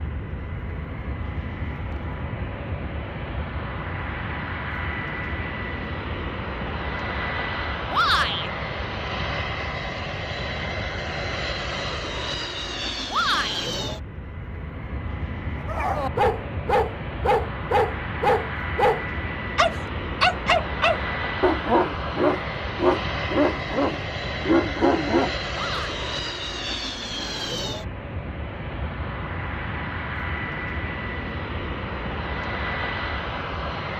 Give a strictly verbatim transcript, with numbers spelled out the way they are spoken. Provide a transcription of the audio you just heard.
(no speech)